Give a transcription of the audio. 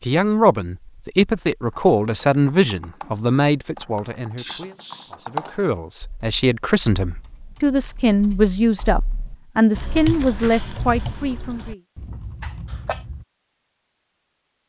To young Robin, the epithet recalled a sudden vision of the maid Fitzwalter and her queer toss of her curls, as she had christened him. The skin was used up, and the skin was left quite free from grease.